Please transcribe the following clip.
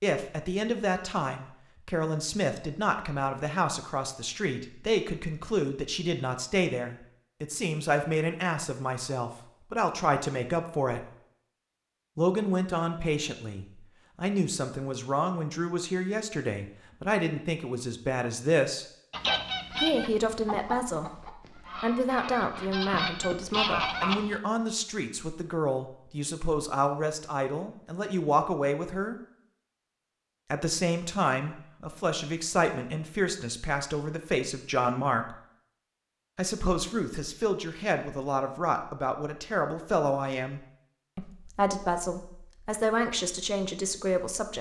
If, at the end of that time, Carolyn Smith did not come out of the house across the street, they could conclude that she did not stay there. It seems I've made an ass of myself, but I'll try to make up for it." Logan went on patiently. "I knew something was wrong when Drew was here yesterday, but I didn't think it was as bad as this." Here he had often met Basil, and without doubt the young man had told his mother. "And when you're on the streets with the girl, do you suppose I'll rest idle and let you walk away with her?" At the same time, a flush of excitement and fierceness passed over the face of John Mark. "I suppose Ruth has filled your head with a lot of rot about what a terrible fellow I am," added Basil, as though anxious to change a disagreeable subject.